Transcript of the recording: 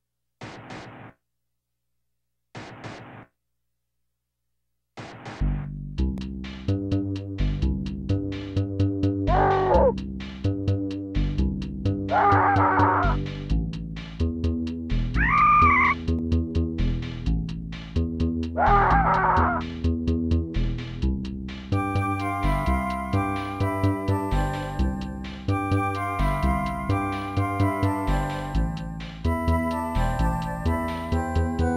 (no speech)